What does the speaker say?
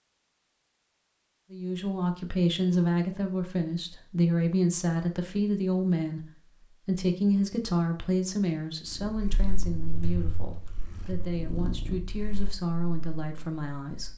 The usual occupations of Agatha were finished. The Arabian sat at the feet of the old man, and taking his guitar played some airs so entrancingly beautiful that they at once drew tears of sorrow and delight from my eyes.